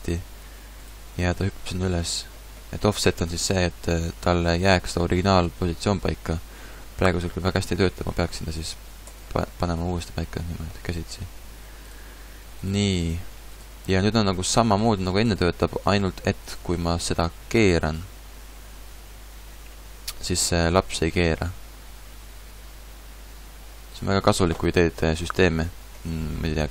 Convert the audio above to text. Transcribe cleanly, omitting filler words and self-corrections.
ja ta hüppab sinna üles. Et offset on siis see, et talle jääks ta originaalpositsioon paika. Praegusel küll väga hästi töötab, ma peaksin ta siis panema uuesti paika niimoodi käsitsi. Nii. Ja nüüd on nagu samamoodi nagu enne töötab, ainult et kui ma seda keeran, siis see laps ei keera. See on väga kasulik, kui teed süsteeme, ma ei tea,